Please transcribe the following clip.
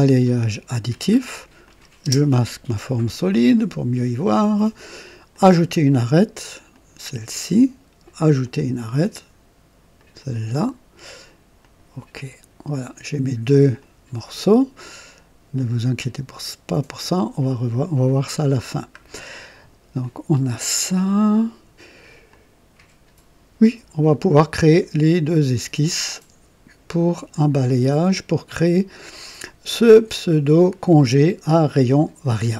Balayage additif, je masque ma forme solide pour mieux y voir, ajouter une arête, celle-ci, ajouter une arête, celle-là, ok, voilà, j'ai mes deux morceaux, ne vous inquiétez pas pour ça, on va voir ça à la fin. Donc on a ça, oui, on va pouvoir créer les deux esquisses pour un balayage, pour créer ce pseudo congé à rayon variable.